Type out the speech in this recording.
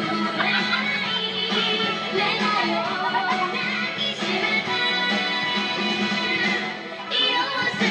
(no speech)